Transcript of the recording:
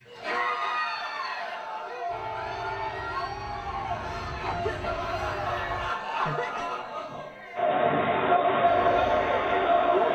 (no speech)